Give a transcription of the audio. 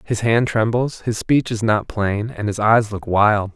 His hand trembles, his speech is not plain, and his eyes look wild.